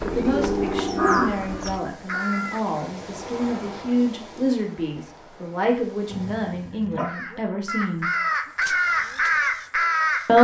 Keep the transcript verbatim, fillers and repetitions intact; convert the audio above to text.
The most extraordinary relic among them all is the skin of the huge lizard beast, the like of which none in England have ever seen.